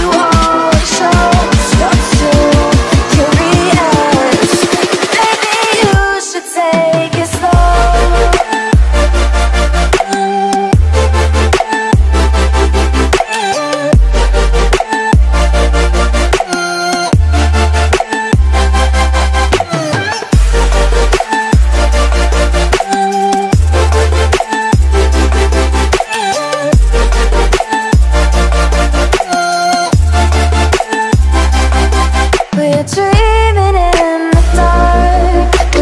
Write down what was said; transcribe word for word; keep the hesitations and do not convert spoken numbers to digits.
(no speech)